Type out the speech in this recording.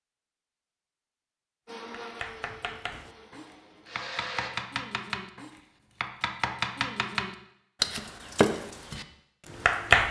(no speech)